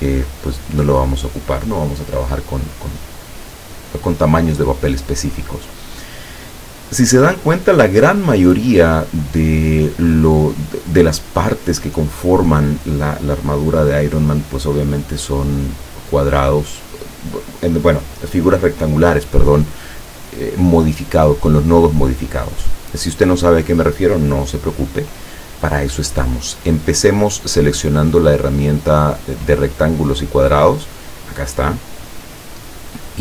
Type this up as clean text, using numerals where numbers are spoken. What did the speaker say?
pues no lo vamos a ocupar, no vamos a trabajar con tamaños de papel específicos. Si se dan cuenta, la gran mayoría de las partes que conforman la armadura de Iron Man, pues obviamente son cuadrados, bueno, figuras rectangulares, perdón, modificados, con los nodos modificados. Si usted no sabe a qué me refiero, no se preocupe, para eso estamos. Empecemos seleccionando la herramienta de rectángulos y cuadrados, acá está,